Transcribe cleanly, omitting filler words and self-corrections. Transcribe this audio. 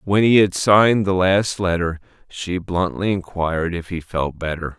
When he had signed the last letter, she bluntly inquired if he felt better.